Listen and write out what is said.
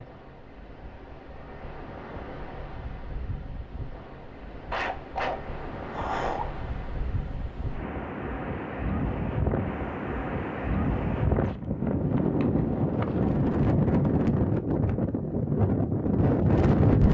(no speech)